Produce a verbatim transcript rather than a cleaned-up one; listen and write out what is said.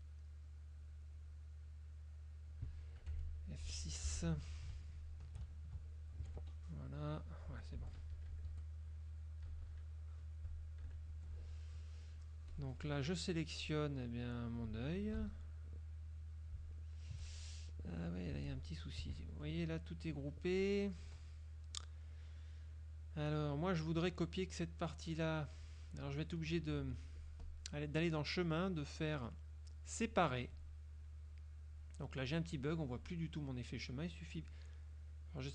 F six. Voilà, ouais, c'est bon. Donc là, je sélectionne eh bien, mon œil. Ah ouais, là il y a un petit souci. Vous voyez, là tout est groupé. Alors, moi je voudrais copier que cette partie-là. Alors, je vais être obligé de d'aller dans le chemin, de faire séparer. Donc là, j'ai un petit bug, on voit plus du tout mon effet chemin. Il suffit. Alors, je